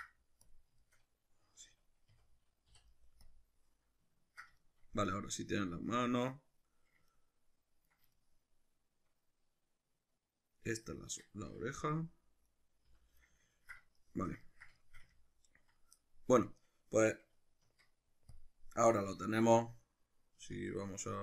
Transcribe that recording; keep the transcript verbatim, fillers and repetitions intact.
Vale, ahora sí tienen la mano. Esta es la, la oreja. Vale. Bueno, pues ahora lo tenemos. Si vamos a